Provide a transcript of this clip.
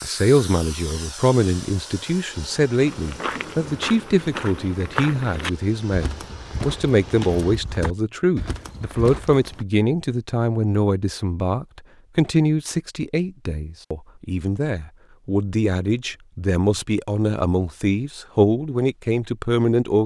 The sales manager of a prominent institution said lately that the chief difficulty that he had with his men was to make them always tell the truth. The flood from its beginning to the time when Noah disembarked continued 68 days. Even there, would the adage, "there must be honor among thieves," hold when it came to permanent